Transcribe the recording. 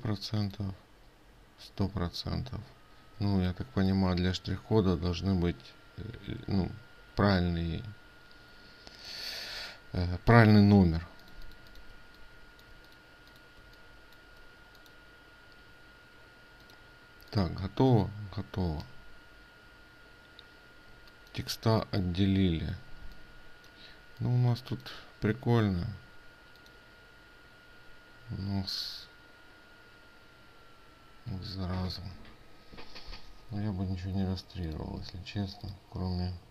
100%. Ну, я так понимаю, для штрих-кода должны быть правильный номер. Так, готово. Текста отделили. Ну, у нас тут прикольно. У нас зараза. Но я бы ничего не растрировал, если честно, кроме